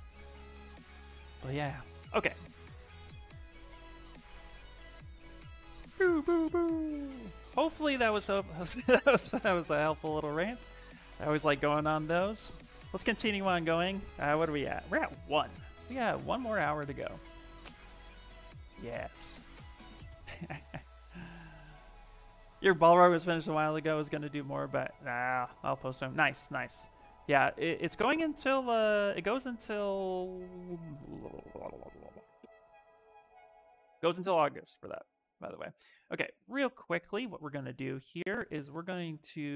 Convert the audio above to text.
But yeah, okay. Boo, boo, boo. Hopefully that was a helpful little rant. I always like going on those. Let's continue on going. What are we at? We're at 1. We got 1 more hour to go. Yes. Your Balrog was finished a while ago. I was going to do more, but I'll post them. Nice, nice. Yeah, it's going until, it goes until August for that, by the way. Okay, real quickly, what we're going to do here is we're going to